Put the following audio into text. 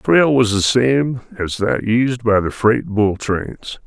Trail was the same as that used by the freight bull trains.